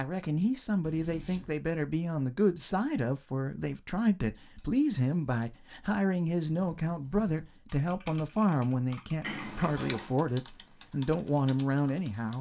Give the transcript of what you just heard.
I reckon he's somebody they think they better be on the good side of, for they've tried to please him by hiring his no account brother to help on the farm when they can't hardly afford it, and don't want him around anyhow.